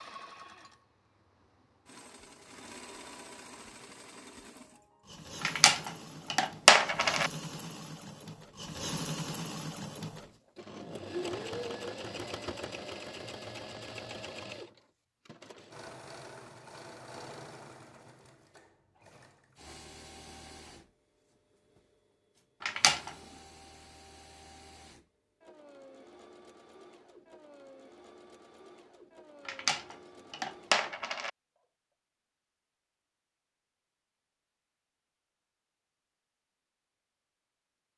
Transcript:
(no speech)